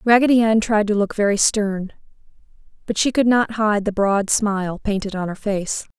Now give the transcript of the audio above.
Raggedy Ann tried to look very stern, but she could not hide the broad smile painted on her face.